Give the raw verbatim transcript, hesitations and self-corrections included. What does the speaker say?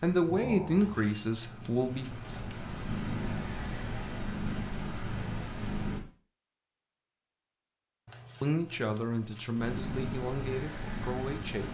and the way it increases will be pulling each other into tremendously elongated prolate shapes.